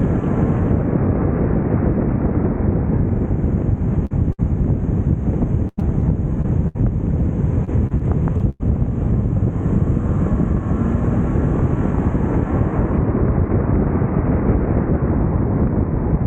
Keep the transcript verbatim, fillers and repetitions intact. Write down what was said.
(no speech)